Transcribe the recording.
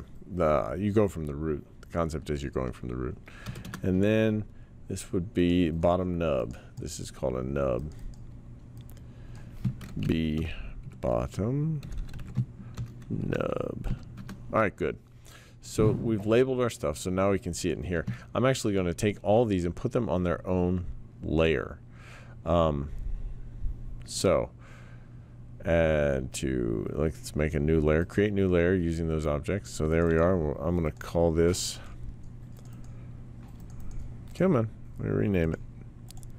you go from the root. The concept is you're going from the root. And then this would be bottom nub. This is called a nub. B bottom nub. All right, good. So we've labeled our stuff, so now we can see it in here. I'm actually going to take all these and put them on their own layer. So add to, let's make a new layer, create new layer using those objects. So there we are. I'm going to call this, come on, let me rename it.